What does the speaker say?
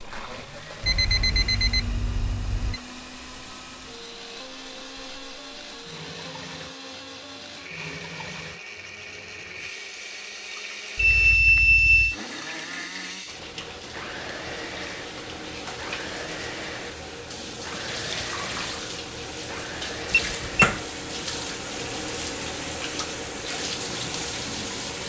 (no speech)